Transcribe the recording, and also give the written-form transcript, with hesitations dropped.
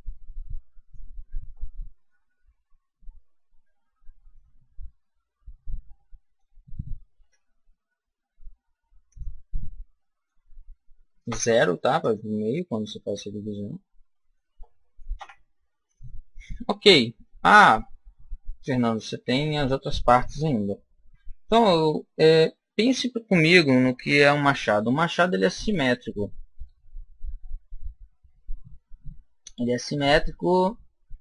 Zero, tá? Vai pro meio quando você faz essa divisão. Ok. Ah, Fernando, você tem as outras partes ainda. Então, pense comigo no que é um machado. O machado ele é simétrico. Ele é simétrico